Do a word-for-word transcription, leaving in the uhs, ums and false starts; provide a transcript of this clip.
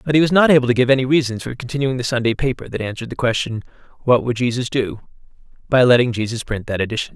But he was not able to give any reasons for continuing the Sunday paper that answered the question, what would Jesus do, by letting Jesus print that edition.